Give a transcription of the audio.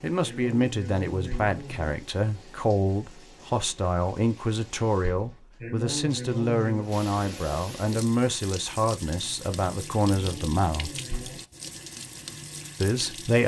It must be admitted that it was bad character, cold, hostile, inquisitorial, with a sinister lowering of one eyebrow and a merciless hardness about the corners of the mouth. They